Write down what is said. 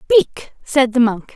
"Speak," said the monk.